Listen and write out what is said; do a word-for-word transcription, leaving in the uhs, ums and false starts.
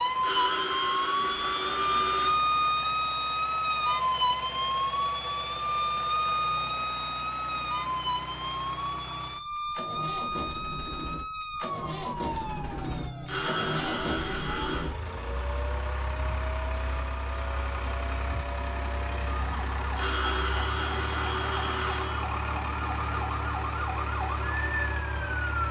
(no speech)